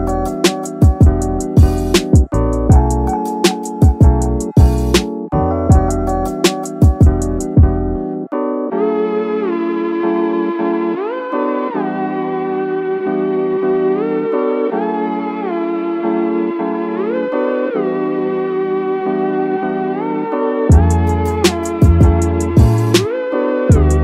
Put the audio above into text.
(no speech)